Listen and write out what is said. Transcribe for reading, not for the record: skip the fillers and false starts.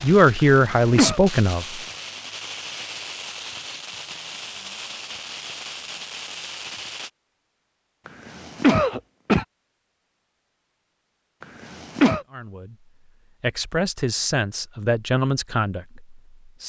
You are here highly spoken of. Arnwood expressed his sense of that gentleman's conduct.